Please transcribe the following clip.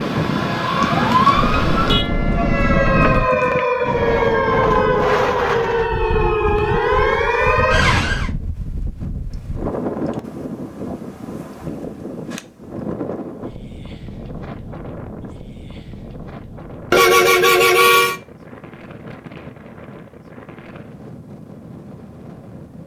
(no speech)